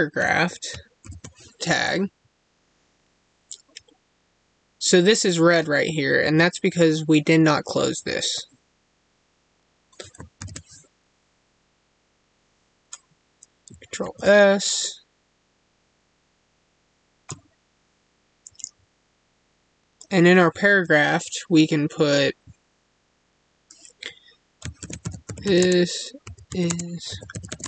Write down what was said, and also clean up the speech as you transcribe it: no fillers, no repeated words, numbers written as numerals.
paragraphed tag. So this is red right here, and that's because we did not close this. Control S. And in our paragraph, we can put, this is